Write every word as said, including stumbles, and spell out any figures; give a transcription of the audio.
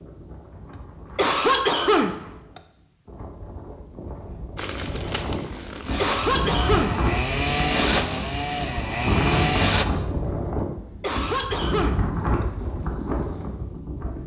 (no speech)